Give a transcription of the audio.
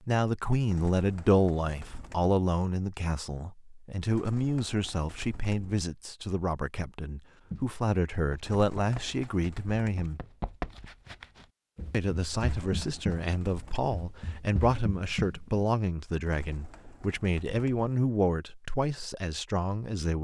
Now the queen led a dull life, all alone in the castle, and to amuse herself she paid visits to the robber captain, who flattered her till at last she agreed to marry him. At the sight of her sister and of Paul, and brought him a shirt belonging to the dragon, which made everyone who wore it twice as strong as they were.